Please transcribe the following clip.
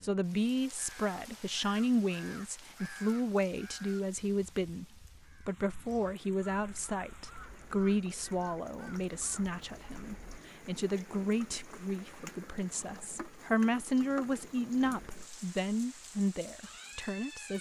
So the bee spread his shining wings and flew away to do as he was bidden. But before he was out of sight, Greedy Swallow made a snatch at him, and to the great grief of the princess, her messenger was eaten up then and there. Turnips, as